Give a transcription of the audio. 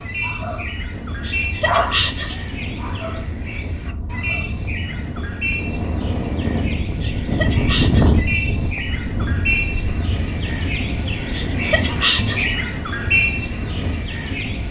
(no speech)